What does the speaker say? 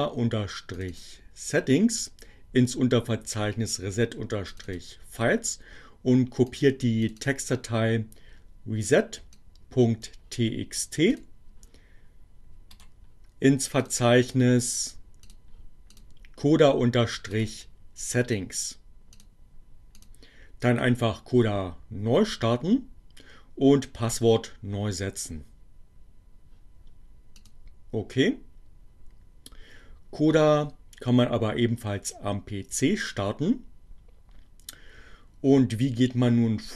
Settings ins Unterverzeichnis Reset-Files und kopiert die Textdatei reset.txt ins Verzeichnis Coda-Settings. Dann einfach Coda neu starten und Passwort neu setzen. Okay. Coda kann man aber ebenfalls am PC starten. Und wie geht man nun vor?